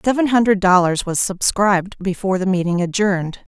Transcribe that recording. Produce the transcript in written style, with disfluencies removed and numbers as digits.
$700 was subscribed before the meeting adjourned.